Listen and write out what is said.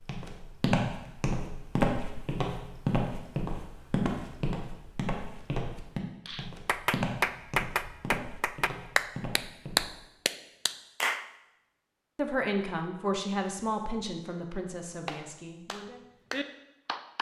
Of her income, for she had a small pension from the Princess Sobieski.